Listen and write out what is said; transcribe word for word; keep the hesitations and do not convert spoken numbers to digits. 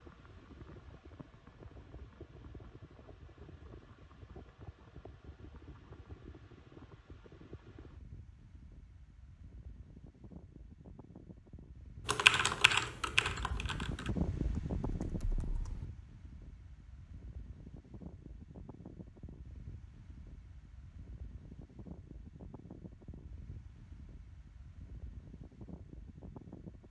(no speech)